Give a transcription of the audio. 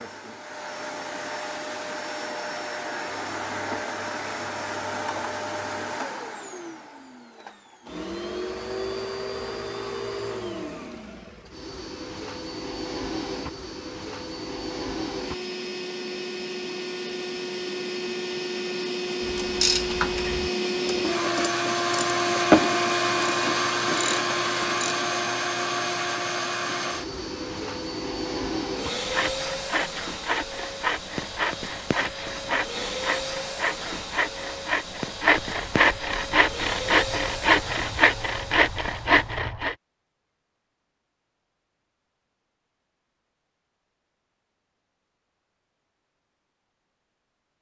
(no speech)